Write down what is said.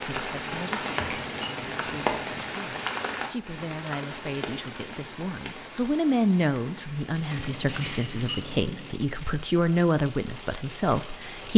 Cheaper there, I'm afraid you shall get this one. For when a man knows, from the unhappy circumstances of the case, that you can procure no other witness but himself, he